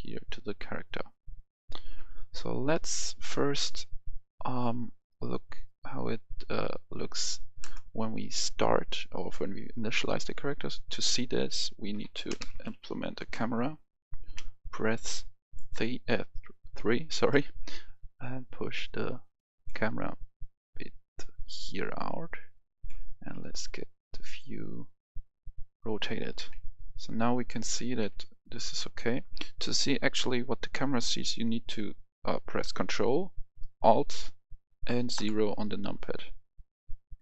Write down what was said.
here to the character. So let's first look how it looks when we start or when we initialize the characters. To see this, we need to implement a camera, press F3, and push the camera bit here out, and let's get the view rotated. So now we can see that this is okay. To see actually what the camera sees, you need to press Ctrl, Alt and 0 on the numpad.